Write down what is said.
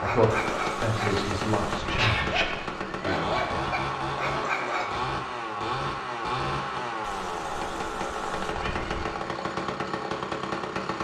But that is his last chance.